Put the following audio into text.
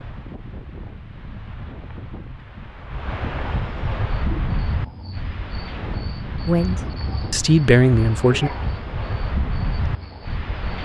Wind. Steed bearing the unfortunate